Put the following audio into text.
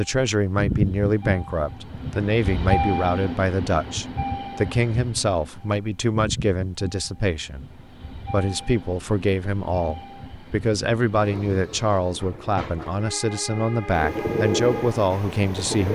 The treasury might be nearly bankrupt. The navy might be routed by the Dutch. The king himself might be too much given to dissipation. But his people forgave him all, because everybody knew that Charles would clap an honest citizen on the back and joke with all who came to see him